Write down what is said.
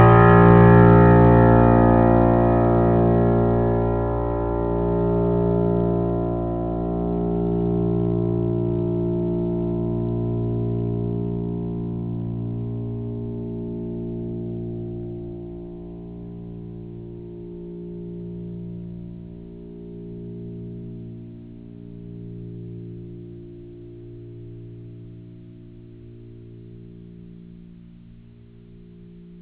(no speech)